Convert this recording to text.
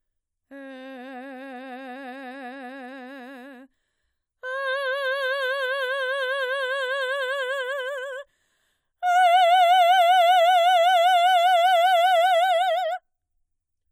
(no speech)